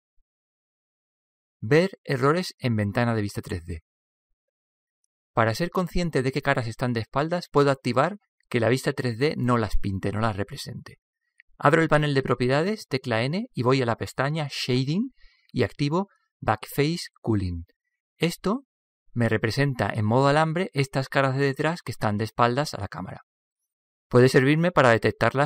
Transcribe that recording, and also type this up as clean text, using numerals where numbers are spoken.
Ver errores en ventana de vista 3D. Para ser consciente de qué caras están de espaldas, puedo activar que la vista 3D no las pinte, no las represente. Abro el panel de propiedades, tecla N, y voy a la pestaña Shading y activo Backface Culling. Esto me representa en modo alambre estas caras de detrás que están de espaldas a la cámara. Puede servirme para detectarlas